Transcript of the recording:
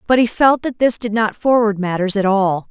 But he felt that this did not forward matters at all.